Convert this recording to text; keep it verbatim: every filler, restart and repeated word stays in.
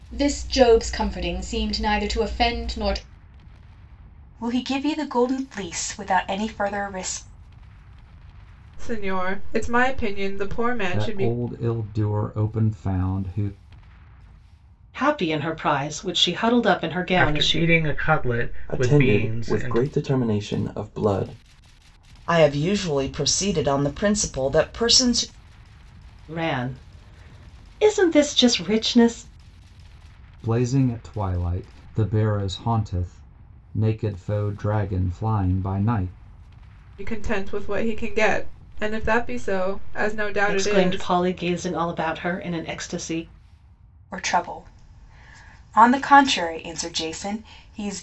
This Job's comforting seemed neither to offend nor to... Will he give you the golden fleece without any further risk? Senor, it's my opinion the poor man that should be... That old ill-doer open-found who... Happy in her prize, which she huddled up in her gown After as she... eating a cutlet with beans with and... great determination of blood. I have usually proceeded on the principle that persons... Ran. Isn't this just richness? Blazing at twilight, the barrows haunteth, naked foe dragon flying by night. Be content with what he can get, and if that be so, as no doubt it is... exclaimed Polly, gazing all about her in an ecstasy. Or trouble. On the contrary, answered Jason, he is